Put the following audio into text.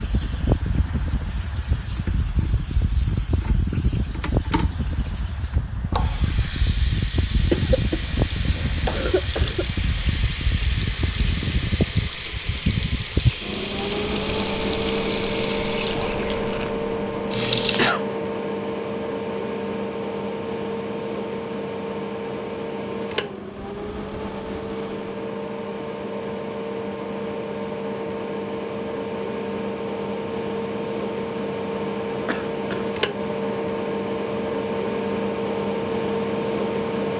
(no speech)